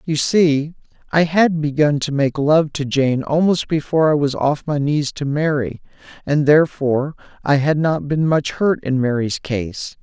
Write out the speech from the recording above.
You see, I had begun to make love to Jane almost before I was off my knees to Mary, and therefore I had not been much hurt in Mary's case.